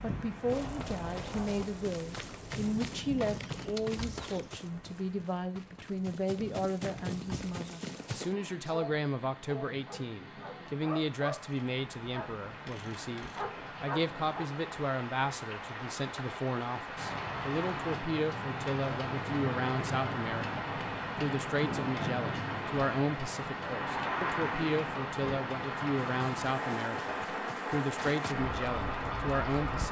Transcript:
But before he died, he made a will in which he left all his fortune to be divided between the baby Oliver and his mother. As soon as your telegram of October 18, giving the address to be made to the Emperor, was received, I gave copies of it to our ambassador to be sent to the Foreign Office. The little torpedo flotilla went with you around South America, through the Straits of Magellan, to our own Pacific coast. The torpedo flotilla went with you around South America, through the Straits of Magellan, to our own Pacific